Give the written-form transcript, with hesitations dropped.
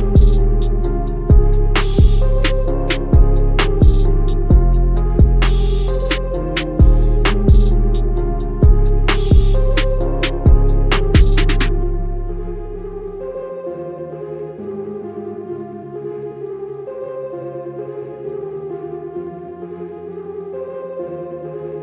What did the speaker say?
(no speech)